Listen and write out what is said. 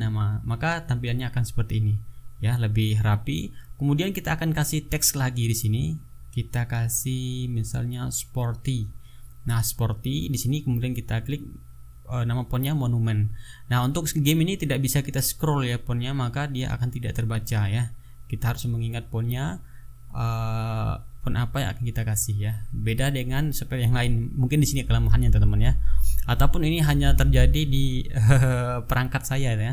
maka tampilannya akan seperti ini ya, lebih rapi. Kemudian kita akan kasih teks lagi di sini. Kita kasih misalnya sporty. Nah, sporty di sini, kemudian kita klik nama fontnya Monument. Nah, untuk game ini tidak bisa kita scroll ya fontnya, maka dia akan tidak terbaca ya. Kita harus mengingat fontnya, font apa yang akan kita kasih ya. Beda dengan seperti yang lain. Mungkin di sini kelemahannya teman-teman ya. Ataupun ini hanya terjadi di perangkat saya ya.